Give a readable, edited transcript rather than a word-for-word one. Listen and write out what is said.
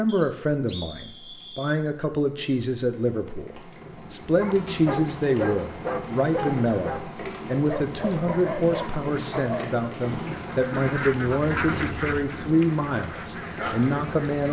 remember a friend of mine buying a couple of cheeses at Liverpool. Splendid cheeses they were, ripe and mellow, and with a 200 horsepower scent about them that might have been warranted to carry 3 miles and knock a man